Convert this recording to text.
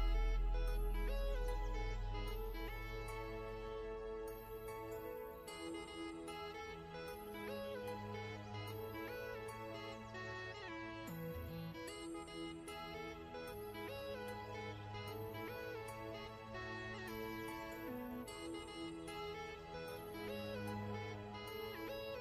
(no speech)